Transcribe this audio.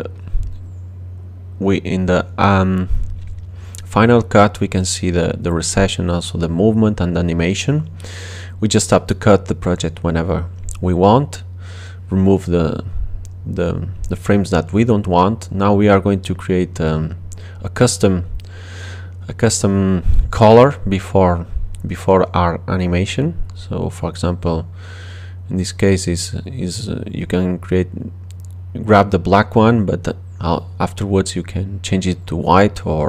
Final Cut we can see the recession, also the movement and the animation. We just have to cut the project whenever we want, remove the frames that we don't want. Now we are going to create a custom color before our animation. So for example, in this case you can grab the black one, but afterwards you can change it to white or